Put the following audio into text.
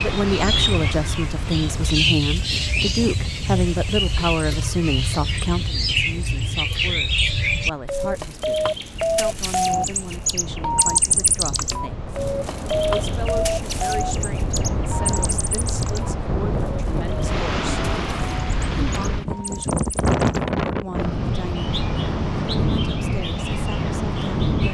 But when the actual adjustment of things was in hand, the Duke, having but little power of assuming a soft countenance and using soft words, while its heart was bitter, felt on more than one occasion inclined to withdraw his thanks. Those fellows shoot very strange and send us thin splints of wood with tremendous force. Longer than usual, wine and dining. When he went upstairs, he sat himself down and